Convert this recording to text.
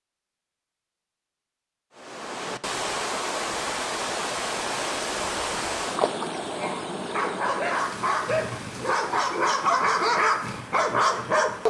(no speech)